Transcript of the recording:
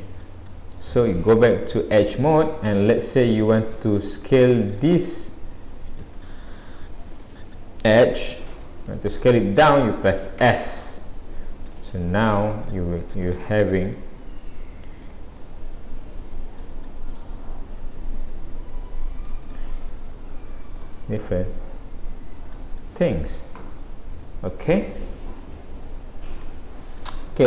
So you go back to edge mode, and let's say you want to scale this edge. To scale it down, you press S. So now you're having different things. Okay.